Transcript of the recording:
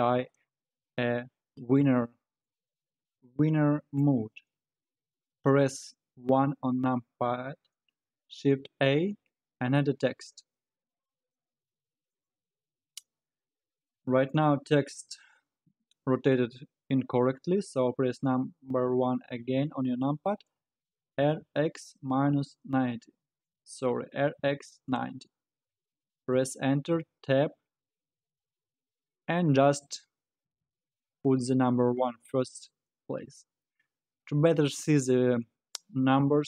winner mode. Press 1 on numpad, Shift A, and enter text. Right now text rotated incorrectly, so press number 1 again on your numpad. RX minus 90. Sorry, RX 90. Press enter, tab, and just put the number 1 first place. To better see the numbers